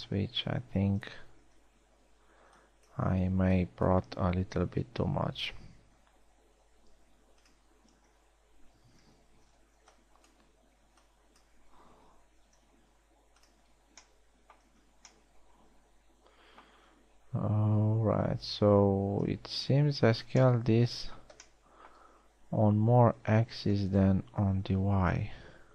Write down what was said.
which I think I may brought a little bit too much. Alright, so it seems I scaled this on more axes than on the Y.